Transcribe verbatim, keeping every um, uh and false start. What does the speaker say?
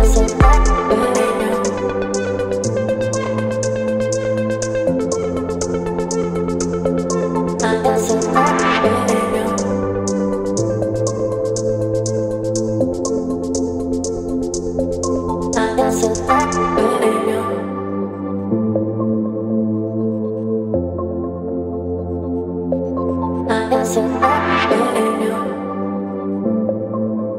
So